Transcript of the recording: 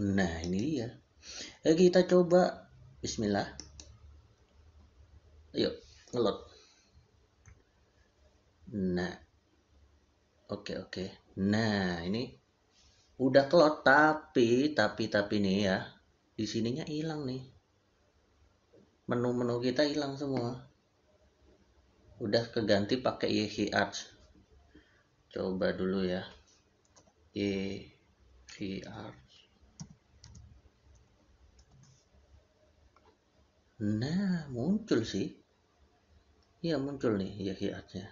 Nah, ini dia. Kita coba. Bismillah. Ayo, ngelot. Nah. Oke. Nah, ini udah kelot, tapi nih ya. Di sininya hilang nih. Menu-menu kita hilang semua. Udah keganti pakai Yehi Arts. Coba dulu ya. Yehi Arts. Nah, muncul sih. Iya, muncul nih Yehi Arts-nya.